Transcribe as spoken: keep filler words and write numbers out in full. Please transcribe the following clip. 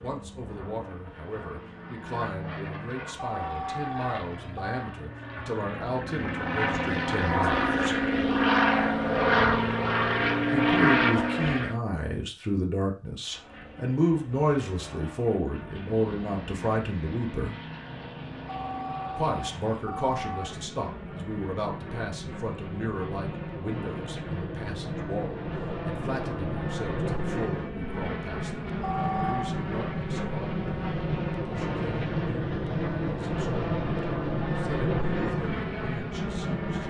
Once over the water, however, we climbed in a great spiral ten miles in diameter until our altimeter registered ten miles. He peered with keen eyes through the darkness and moved noiselessly forward in order not to frighten the Reaper. Twice Barker cautioned us to stop as we were about to pass in front of mirror-like windows in the passage wall, and flattening ourselves to the floor, we crawled past them. Using darkness and all the she came near, she saw me, with her hands, she seized